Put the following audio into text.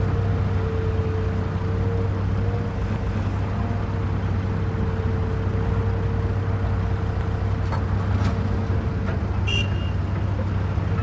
(no speech)